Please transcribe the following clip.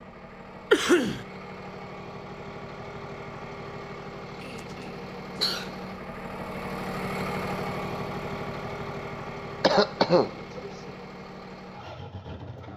(no speech)